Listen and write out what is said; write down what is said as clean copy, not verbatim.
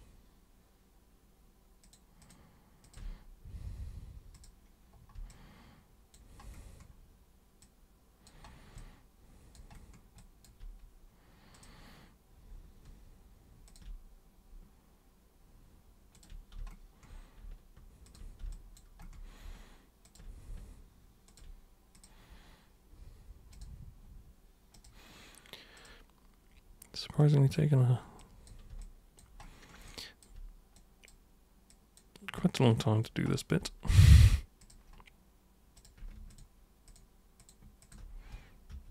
Surprisingly taken quite a long time to do this bit.